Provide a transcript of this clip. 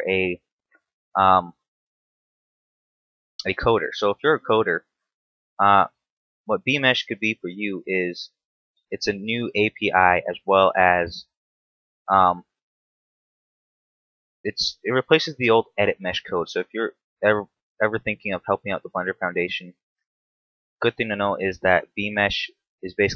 a coder. So if you're a coder, what bMesh could be for you is it's a new API, as well as it replaces the old edit mesh code. So if you're ever thinking of helping out the Blender Foundation, good thing to know is that bMesh is basically